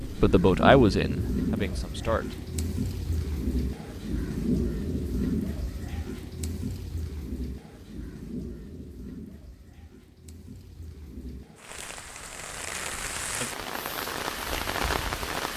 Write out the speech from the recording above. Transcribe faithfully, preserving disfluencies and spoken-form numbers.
but the boat I was in having some start.